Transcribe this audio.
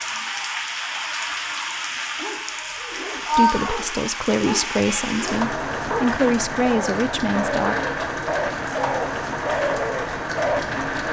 Stupid apostles, Clarice Gray sends me. And Clarice Gray is a rich man's daughter.